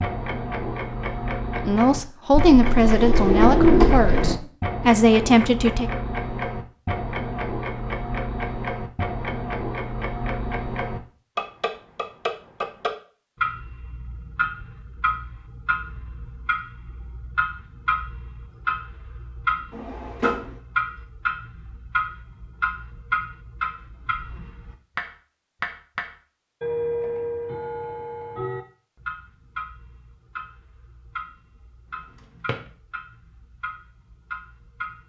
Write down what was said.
and those holding the presidential now words as they attempted to take.